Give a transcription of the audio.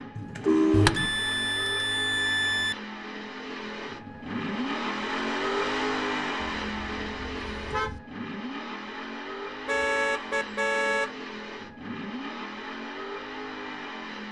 (no speech)